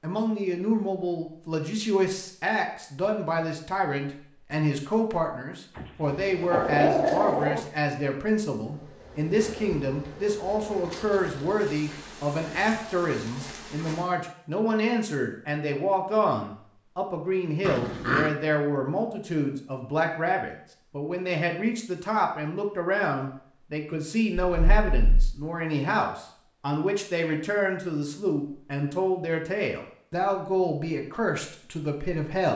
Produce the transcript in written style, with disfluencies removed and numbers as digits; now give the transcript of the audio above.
Among the innumerable flagitious acts done by this tyrant and his co-partners, for they were as barbarous as their principal, in this kingdom, this also occurs worthy of an aphorism in the march, "No one answered, and they walked on, up a green hill, where there were multitudes of black rabbits. But when they had reached the top and looked around, they could see no inhabitants, nor any house. On which they returned to the sloop, and told their tale." Thou goal be accursed to the pit of hell!